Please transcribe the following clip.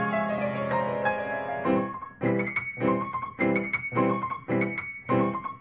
(no speech)